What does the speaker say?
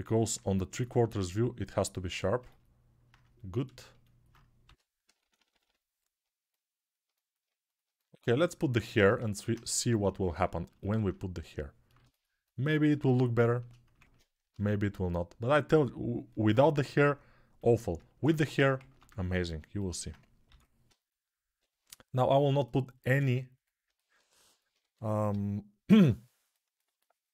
because on the 3/4 view it has to be sharp. Good. Okay, let's put the hair and see what will happen when we put the hair. Maybe it will look better, maybe it will not. But I tell you, without the hair, awful. With the hair, amazing. You will see. Now I will not put any